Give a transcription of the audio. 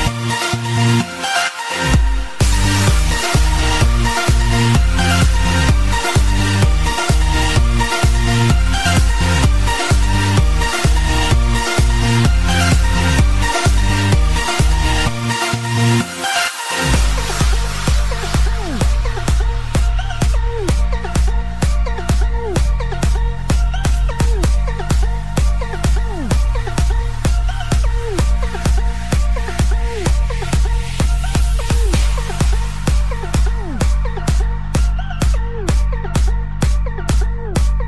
(no speech)